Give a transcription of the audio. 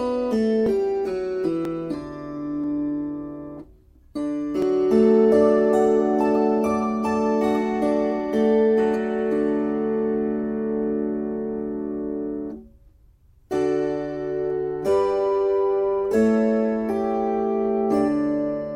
(no speech)